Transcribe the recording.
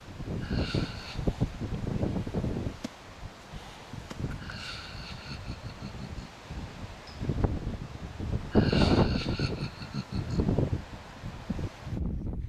(no speech)